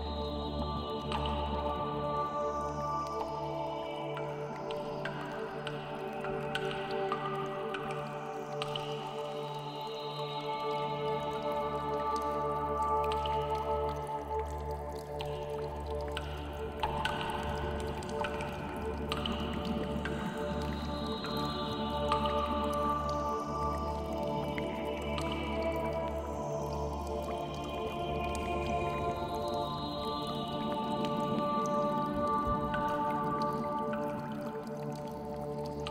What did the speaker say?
(no speech)